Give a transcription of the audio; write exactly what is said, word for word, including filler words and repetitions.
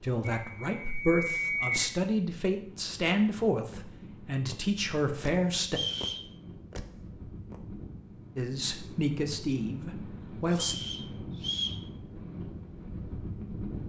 till that ripe birth of studied fates stand forth and teach her fair steps is meekest Eve, whilst